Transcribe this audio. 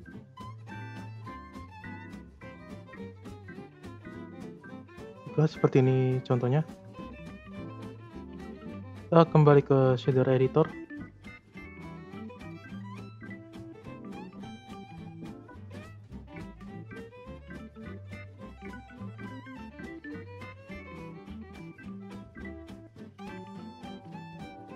Seperti ini contohnya. Kita kembali ke shader editor.